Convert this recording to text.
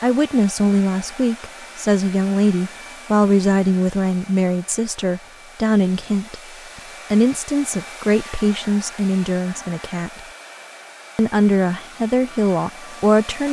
I witnessed only last week, says a young lady, while residing with her married sister down in Kent, an instance of great patience and endurance in a cat. And under a heather hillock or a turn